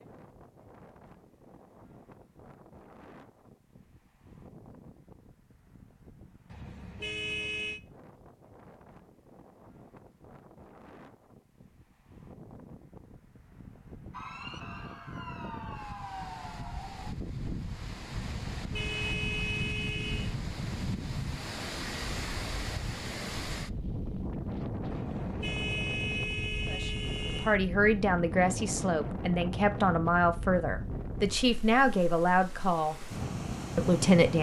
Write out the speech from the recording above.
The party hurried down the grassy slope and then kept on a mile further. The chief now gave a loud call. Lieutenant Dan